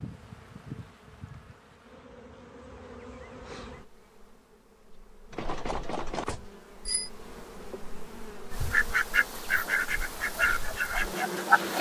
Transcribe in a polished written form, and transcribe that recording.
(no speech)